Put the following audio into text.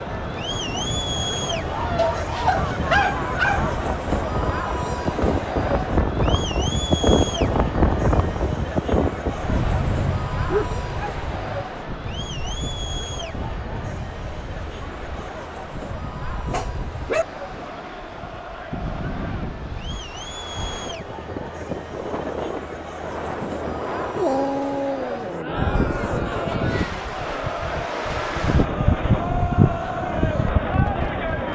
(no speech)